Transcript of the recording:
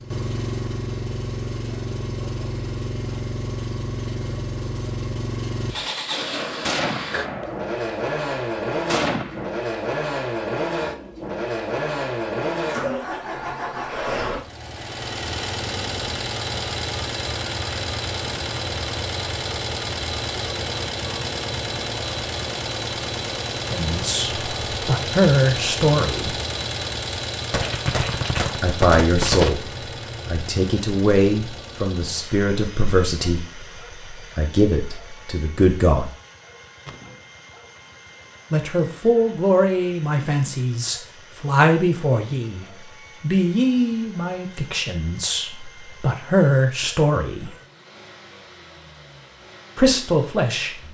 Her story. I buy your soul. I take it away from the spirit of perversity. I give it to the good God. Let her full glory, my fancies, fly before ye. Be ye my fictions, but her story. Crystal flesh